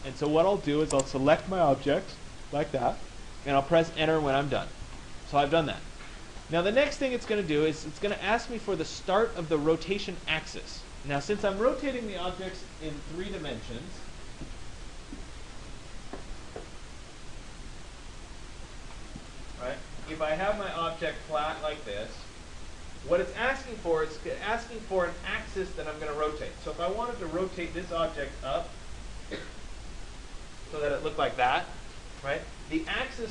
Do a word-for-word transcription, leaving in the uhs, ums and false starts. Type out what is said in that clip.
And so what I'll do is I'll select my object like that, and I'll press enter when I'm done. So I've done that. Now the next thing it's going to do is it's going to ask me for the start of the rotation axis. Now since I'm rotating the objects in three dimensions, right? If I have my object flat like this, what it's asking for is asking for an axis that I'm going to rotate. So if I wanted to rotate this object up so that it looked like that, right? The axis